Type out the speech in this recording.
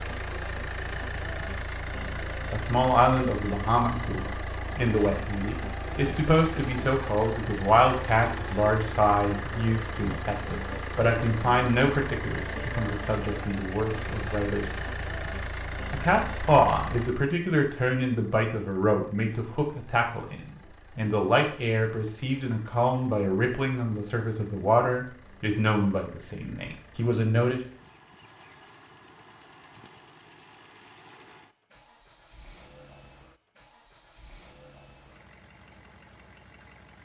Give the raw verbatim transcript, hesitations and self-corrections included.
a small island of the Bahama Group in the West Indies, is supposed to be so called because wild cats of large size used to infest it, but I can find no particulars from the subjects in the works of writers. A cat's paw is a particular turn in the bight of a rope made to hook a tackle in, and the light air perceived in a calm by a rippling on the surface of the water is known by the same name. He was a noted